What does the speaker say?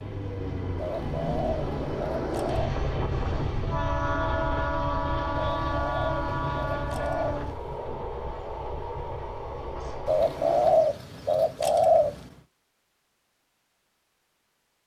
(no speech)